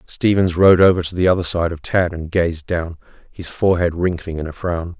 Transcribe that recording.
Stevens rode over to the other side of Tad and gazed down, his forehead wrinkling in a frown.